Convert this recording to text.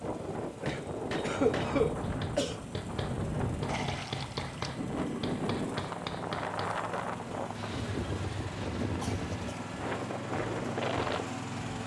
(no speech)